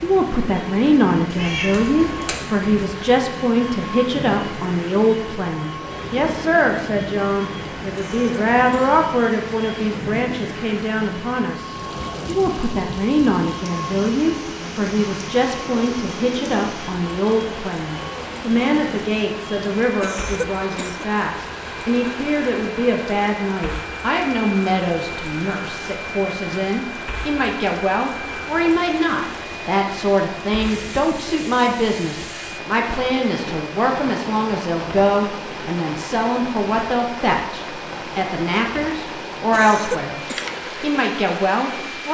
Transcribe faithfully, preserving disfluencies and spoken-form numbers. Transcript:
You won't put that rein on again, will you?" For he was just going to hitch it up on the old plan. "Yes, sir," said John. "It would be rather awkward if one of these branches came down upon us." "You won't put that rein on again, will you?" For he was just going to hitch it up on the old plan. The man at the gate said the river was rising fast, and he feared it would be a bad night. "I have no meadows to nurse sick horses in. He might get well, or he might not. That sort of thing don't suit my business. My plan is to work 'em as long as they'll go, and then sell 'em for what they'll fetch, at the knacker's or elsewhere. He might get well,